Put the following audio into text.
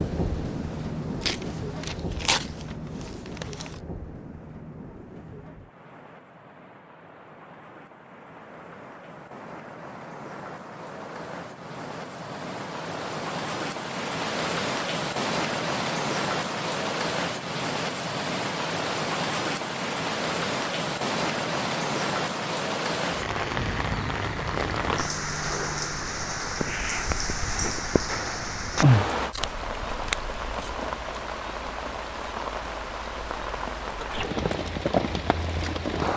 (no speech)